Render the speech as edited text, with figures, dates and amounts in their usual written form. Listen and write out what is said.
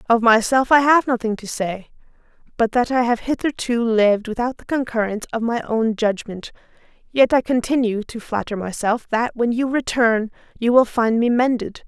Of myself I have nothing to say, but that I have hitherto lived without the concurrence of my own judgment. Yet I continue to flatter myself that when you return you will find me mended,